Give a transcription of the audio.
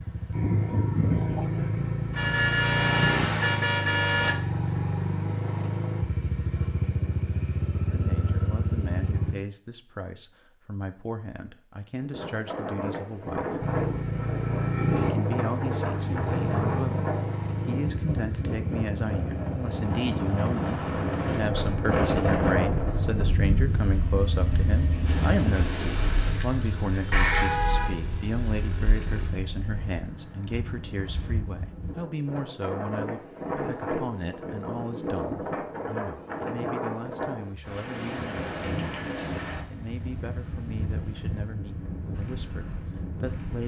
Your nature, love the man who pays this price for my poor hand. I can discharge the duties of a wife. It can be all he seeks in me, and will. He is content to take me as I am, unless indeed you know me, and have some purpose in your brain," said the stranger, coming close up to him. "I am no thief." Long before Nicholas ceased to speak, the young lady buried her face in her hands, and gave her tears free way. "I'll be more so when I look back upon it, and all is done. I know, it may be the last time we shall ever meet under the same place. It may be better for me that we should never meet," he whispered. But Lady